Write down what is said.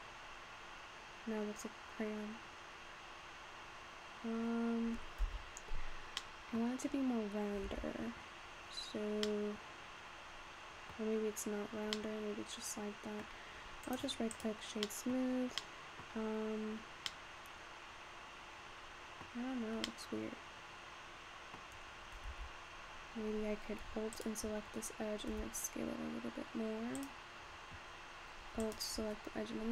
No, that's a crayon. I want it to be more rounder, so, or maybe it's not rounder, maybe it's just like that. I'll just right click, shade smooth. I don't know, it's weird. Maybe I could Alt and select this edge and then scale it a little bit more. Alt, select the edge in the